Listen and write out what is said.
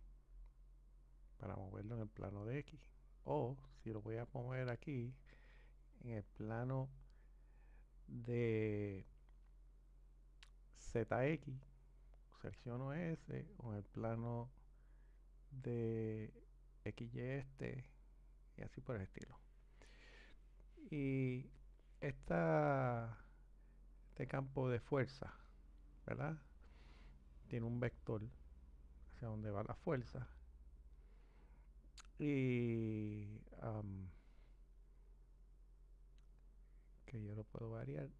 para moverlo en el plano de X. O si lo voy a mover aquí en el plano de ZX, selecciono ese, o en el plano de XY y así por el estilo. Y este campo de fuerza, ¿verdad? Tiene un vector hacia donde va la fuerza. Y que yo lo puedo variar